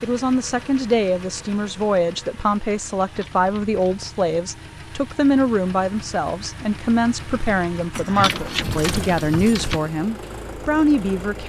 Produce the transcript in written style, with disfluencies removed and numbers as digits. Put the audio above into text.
It was on the second day of the steamer's voyage that Pompey selected 5 of the old slaves, took them in a room by themselves, and commenced preparing them for the market. A way to gather news for him, Brownie Beaver